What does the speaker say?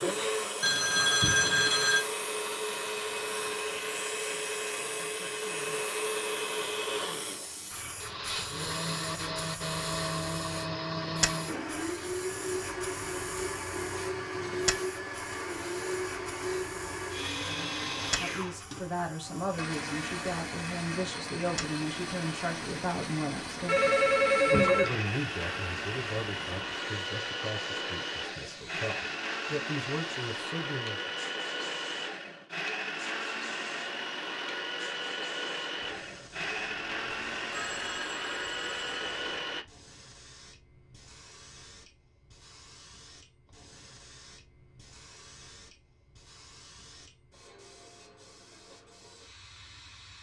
For that or some other reason, she got with him viciously over him and she turned sharply about and went upstairs. Typically New Jack and his little barber shop stood just across the street from Smith's Hotel. Yet these works are so brilliant.